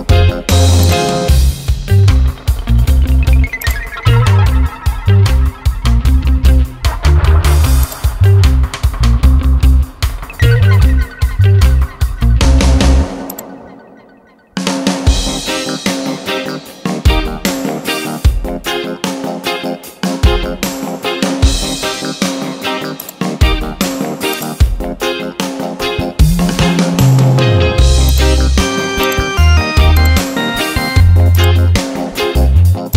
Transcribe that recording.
(no speech)